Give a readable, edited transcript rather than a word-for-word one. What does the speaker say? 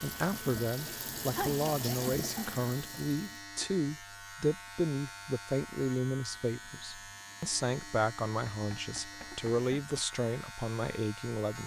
and after them, like a log in a racing current, we, too, dipped beneath the faintly luminous vapors, and sank back on my haunches to relieve the strain upon my aching leg